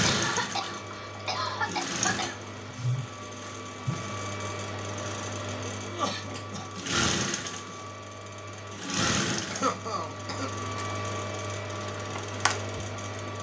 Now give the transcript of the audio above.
(no speech)